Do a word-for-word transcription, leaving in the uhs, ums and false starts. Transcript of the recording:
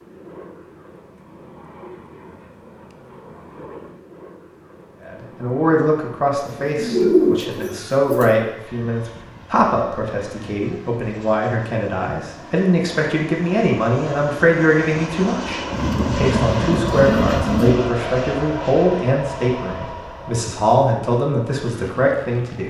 And a worried look across the face, which had been so bright a few minutes. Papa, protested Katie, opening wide her candid eyes. I didn't expect you to give me any money, and I'm afraid you are giving me too much. Kate on two square cards, labeled respectively hold and stateroom. Missus Hall had told them that this was the correct thing to do.